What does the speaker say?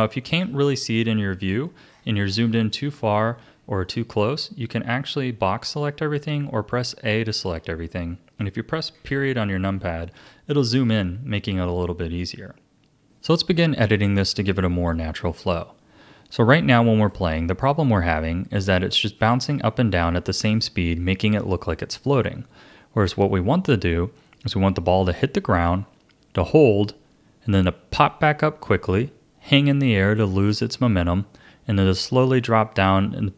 If you can't really see it in your view and you're zoomed in too far or too close, you can actually box select everything or press A to select everything. And if you press period on your numpad, it'll zoom in, making it a little bit easier. So let's begin editing this to give it a more natural flow. So right now when we're playing, the problem we're having is that it's just bouncing up and down at the same speed, making it look like it's floating. Whereas what we want to do is we want the ball to hit the ground, to hold, and then to pop back up quickly, hang in the air to lose its momentum, and then to slowly drop down and